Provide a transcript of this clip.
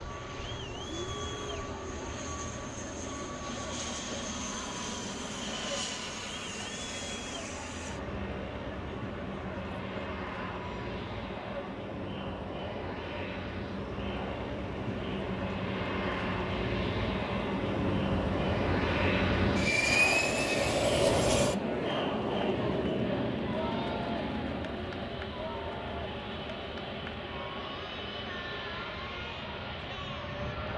(no speech)